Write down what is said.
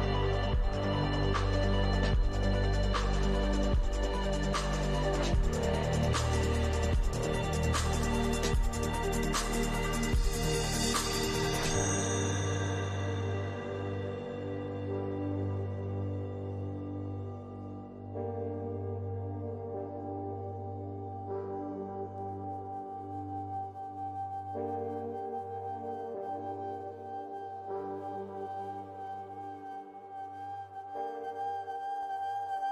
(no speech)